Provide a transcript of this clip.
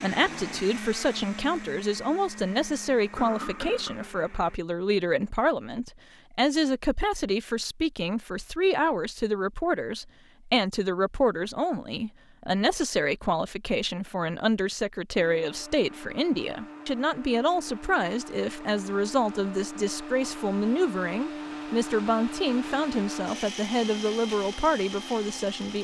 An aptitude for such encounters is almost a necessary qualification for a popular leader in Parliament, as is a capacity for speaking for 3 hours to the reporters, and to the reporters only, a necessary qualification for an Under-Secretary of State for India. Should not be at all surprised if, as the result of this disgraceful maneuvering, Mr. Bonteen found himself at the head of the Liberal Party before the session began.